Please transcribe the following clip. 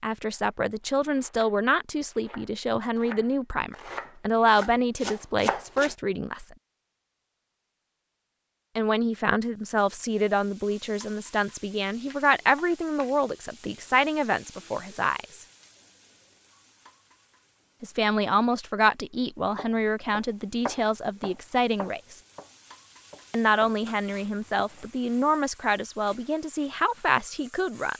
After supper, the children still were not too sleepy to show Henry the new primer, and allow Benny to display his first reading lesson. And when he found himself seated on the bleachers and the stunts began, he forgot everything in the world except the exciting events before his eyes. His family almost forgot to eat while Henry recounted the details of the exciting race. And not only Henry himself, but the enormous crowd as well began to see how fast he could run.